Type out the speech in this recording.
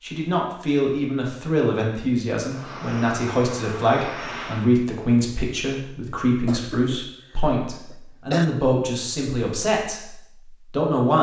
She did not feel even a thrill of enthusiasm when Natty hoisted a flag and wreathed the Queen's picture with creeping spruce, point, and then the boat just simply upset. Don't know why.